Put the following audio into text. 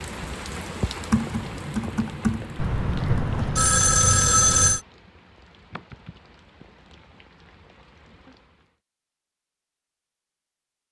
(no speech)